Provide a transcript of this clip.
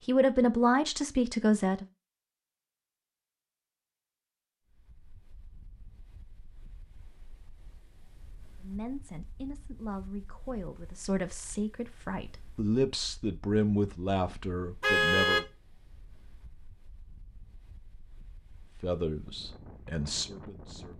he would have been obliged to speak to Cosette. Immense and innocent love recoiled with a sort of sacred fright. Lips that brim with laughter, but never. Feathers and serpent.